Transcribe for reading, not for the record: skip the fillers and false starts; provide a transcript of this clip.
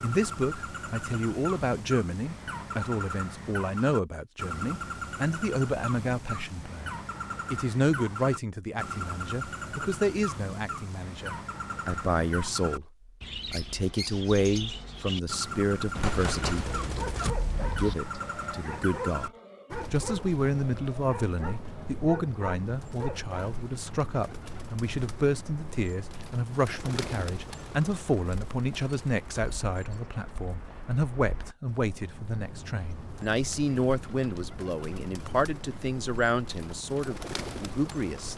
In this book, I tell you all about Germany, at all events all I know about Germany, and the Oberammergau Passion Play. It is no good writing to the acting manager, because there is no acting manager. I buy your soul. I take it away from the spirit of perversity, give it to the good God. Just as we were in the middle of our villainy, the organ grinder or the child would have struck up, and we should have burst into tears and have rushed from the carriage, and have fallen upon each other's necks outside on the platform, and have wept and waited for the next train. An icy north wind was blowing and imparted to things around him a sort of lugubrious